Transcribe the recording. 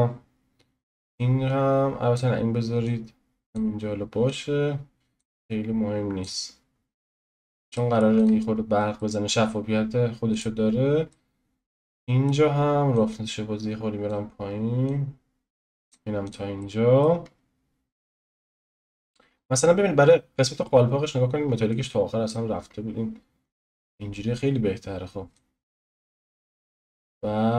این هم البته این بذارید همینجا حالا باشه، خیلی مهم نیست چون قراره این خورده برق بزنه، شفافیت خودشو داره. اینجا هم رفنش بازی خودی برم پایین، اینم تا اینجا. مثلا ببینید برای قسمت قالپاقش نگاه کنید، متالیکش تا آخر اصلا رفته بودیم، اینجوری خیلی بهتره. خب و